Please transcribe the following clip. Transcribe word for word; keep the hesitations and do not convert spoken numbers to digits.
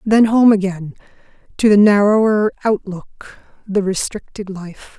then home again to the narrower outlook, the restricted life.